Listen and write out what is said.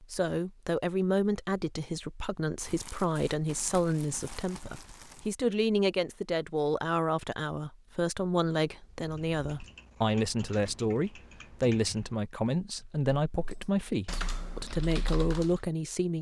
So, though every moment added to his repugnance, his pride, and his sullenness of temper, he stood leaning against the dead wall hour after hour, first on one leg, then on the other. I listened to their story, they listened to my comments, and then I pocketed my fee. To make or overlook any seeming